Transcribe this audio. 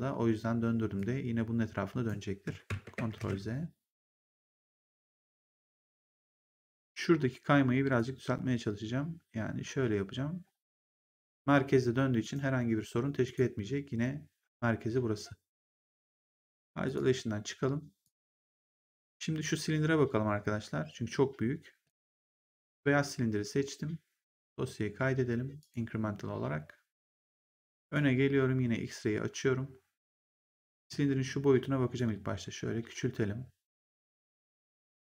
O yüzden döndürdüm de yine bunun etrafında dönecektir. Ctrl Z. Şuradaki kaymayı birazcık düzeltmeye çalışacağım. Yani şöyle yapacağım. Merkezde döndüğü için herhangi bir sorun teşkil etmeyecek. Yine merkezi burası. Isolation'dan çıkalım. Şimdi şu silindire bakalım arkadaşlar. Çünkü çok büyük. Beyaz silindiri seçtim. Dosyayı kaydedelim. Incremental olarak. Öne geliyorum. Yine X-Ray'i açıyorum. Silindirin şu boyutuna bakacağım ilk başta. Şöyle küçültelim.